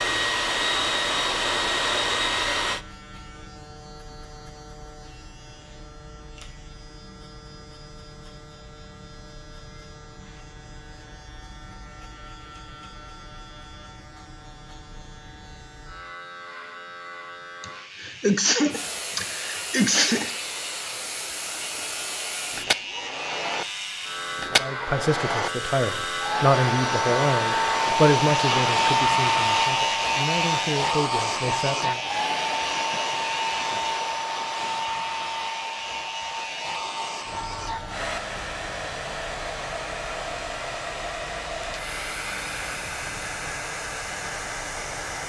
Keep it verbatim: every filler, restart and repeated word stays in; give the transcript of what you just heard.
Pisisticus retired, not indeed the whole island, but as much as it could be seen from the temple. Uniting to the pilgrims, they sat down.